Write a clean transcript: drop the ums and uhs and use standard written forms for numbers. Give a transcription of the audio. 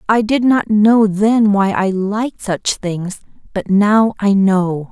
I did not know then why I liked such things, but now I know.